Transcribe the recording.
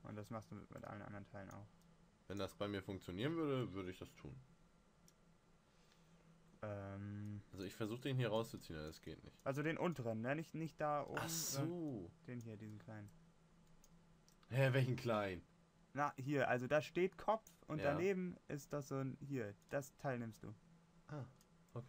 Und das machst du mit allen anderen Teilen auch. Wenn das bei mir funktionieren würde, würde ich das tun. Also ich versuche den hier rauszuziehen, aber das geht nicht. Also den unteren, ne? Nicht da oben. Ach so. Den hier, diesen kleinen. Hä, welchen kleinen? Na, hier, also da steht Kopf und daneben ist das so ein... Hier, das Teil nimmst du. Ah, okay.